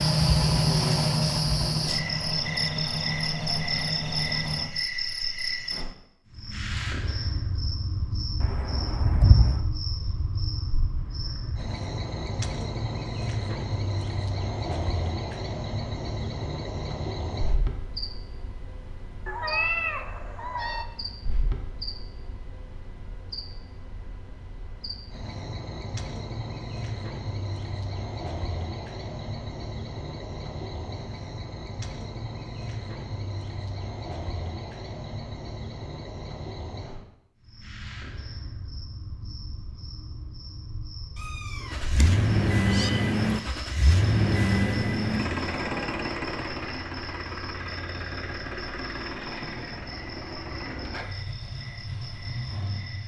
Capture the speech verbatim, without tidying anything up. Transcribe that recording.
(no speech)